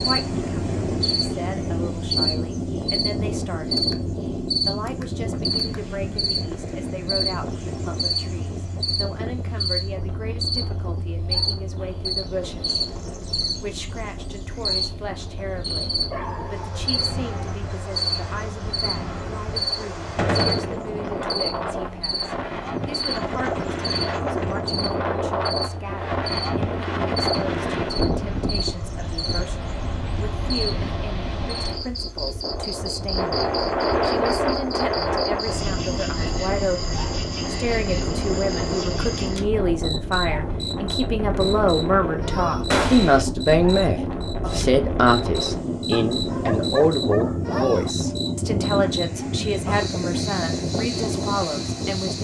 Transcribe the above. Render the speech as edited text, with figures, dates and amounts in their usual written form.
Quite uncomfortable, she said, a little shyly, and then they started. The light was just beginning to break in the east as they rode out from the clump of trees. Though unencumbered, he had the greatest difficulty in making his way through the bushes, which scratched and tore his flesh terribly. But the chief seemed to be possessing the eyes of a bat and glided through them, scarcely moving a twig as he passed. These were the hardest of marching over children scattered and infinitely exposed to the temptations of the adversary, with few, if any, principles to sustain her. She listened intently to every sound with her eyes wide open, staring at the two women who were cooking mealies in the fire and keeping up a low, murmured talk. "He must have been mad," said Artis in an audible voice. "Intelligence she has had from her son reads as follows, and was